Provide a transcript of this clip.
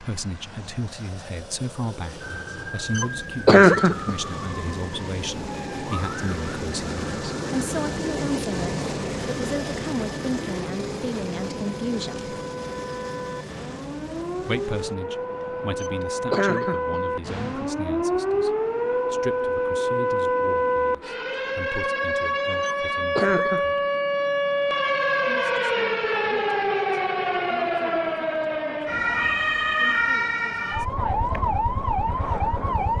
personage had tilted his head so far back that in order to keep the Commissioner under his observation, he had to move closer to us. And so I couldn't answer him, but was overcome with thinking and feeling and confusion. Great personage might have been the statue of one of his own princely ancestors, stripped of a crusader's war harness and put into an ill-fitting coat.